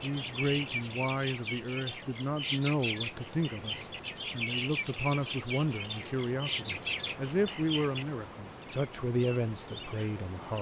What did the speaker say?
These great and wise of the earth did not know what to think of us, and they looked upon us with wonder and curiosity, as if we were a miracle. Such were the events that preyed on the heart